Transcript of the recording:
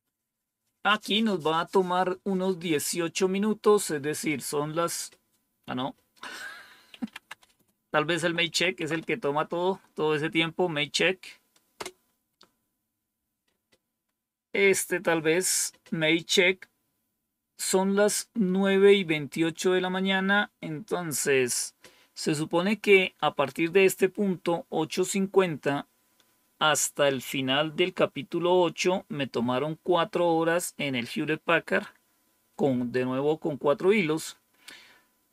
Aquí nos va a tomar unos 18 minutos, es decir, son las... Ah, no. Tal vez el make check es el que toma todo ese tiempo, make check. Tal vez, make check. Son las 9:28 de la mañana, entonces se supone que a partir de este punto, 8:50, hasta el final del capítulo 8, me tomaron 4 horas en el Hewlett Packard, de nuevo con 4 hilos.